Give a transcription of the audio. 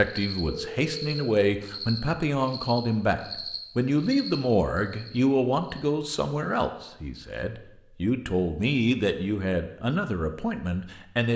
The detective was hastening away when Papillon called him back. "When you leave the Morgue you will want to go somewhere else," he said. "You told me that you had another appointment, and it